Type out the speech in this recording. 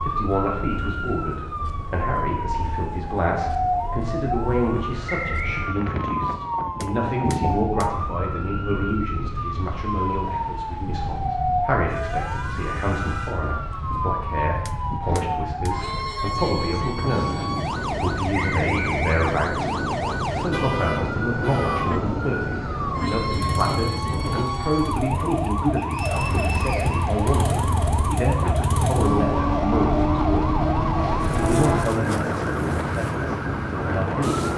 51 Rafid was ordered, and Harry, as he filled his glass, considered the way in which his subject should be introduced. In nothing was he more gratified than in her allusions to his matrimonial efforts with Miss Holt. Harry had expected to see a handsome foreigner, with black hair, polished whiskers, and probably a hook nose, who could use an aid and thereabouts. So Clopin was to look not much more than 30, he loved to be flattered, and was prone to believe anything good of himself would be said to him or wanted. He therefore took the following letter from Moore to his work. It was all so